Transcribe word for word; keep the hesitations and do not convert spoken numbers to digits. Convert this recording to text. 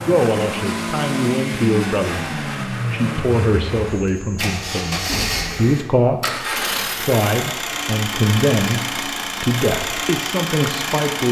Go, Walashi, time you went to your brother. She tore herself away from him suddenly. He was caught, tried, and condemned to death. It's something spiteful